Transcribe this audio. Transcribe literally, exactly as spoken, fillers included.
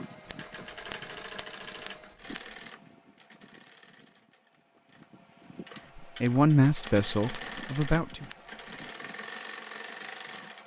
A one-mast vessel of about two...